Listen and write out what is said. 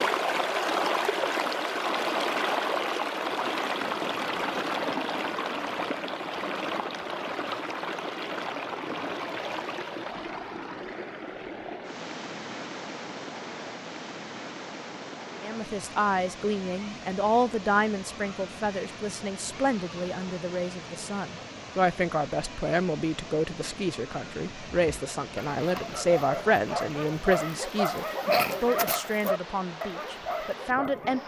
Amethyst eyes gleaming, and all the diamond-sprinkled feathers glistening splendidly under the rays of the sun. So I think our best plan will be to go to the Skeezer country, raise the sunken islet, and save our friends and the imprisoned Skeezer. The boat was stranded upon the beach, but found it empty